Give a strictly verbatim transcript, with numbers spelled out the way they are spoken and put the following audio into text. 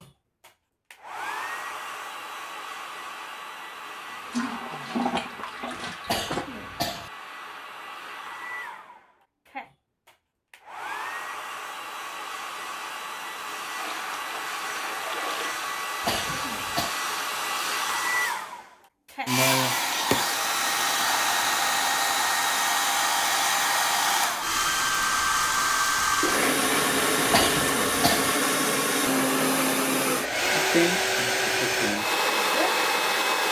Okay.